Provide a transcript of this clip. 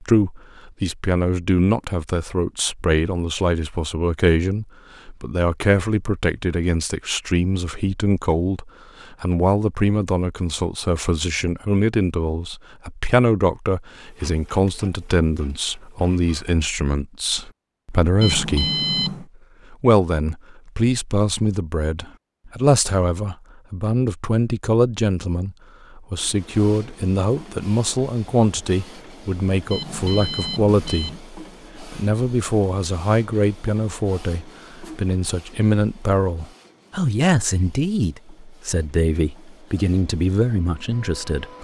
True, these pianos do not have their throats sprayed on the slightest possible occasion, but they are carefully protected against extremes of heat and cold, and while the prima donna consults her physician only at intervals, a piano doctor is in constant attendance on these instruments. Paderewski. Well then, please pass me the bread. At last, however, a band of 20 coloured gentlemen was secured in the hope that muscle and quantity would make up for lack of quality. Never before has a high-grade pianoforte been in such imminent peril. Oh yes, indeed, said Davy, beginning to be very much interested.